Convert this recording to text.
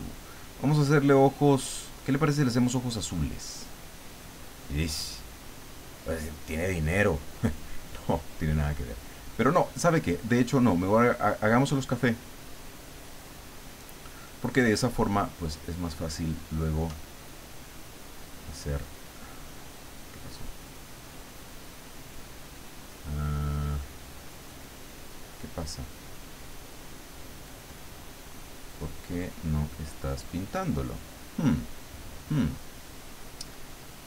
Vamos a hacerle ojos. ¿Qué le parece si le hacemos ojos azules? Pues tiene dinero. No, tiene nada que ver. Pero no, ¿sabe qué? De hecho no, hagámoslos café. Porque de esa forma pues es más fácil luego hacer. ¿Qué pasó? ¿Qué pasa? ¿Por qué no estás pintándolo?